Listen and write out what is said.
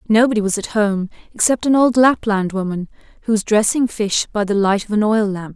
Nobody was at home except an old Lapland woman who was dressing fish by the light of an oil lamp.